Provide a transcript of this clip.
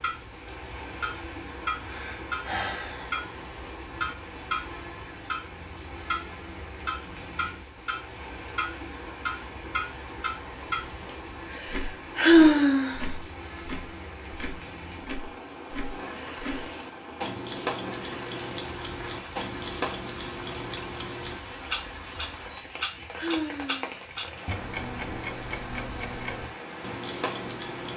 (no speech)